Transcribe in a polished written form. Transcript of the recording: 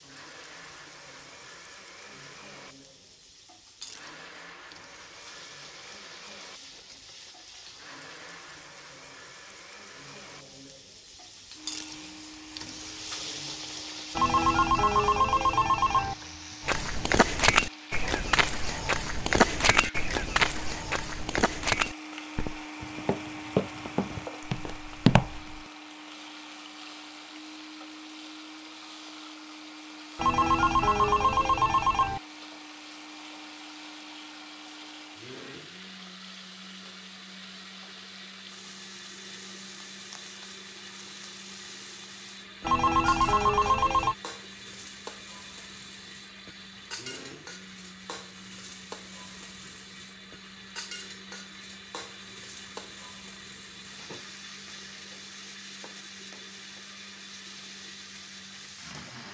(no speech)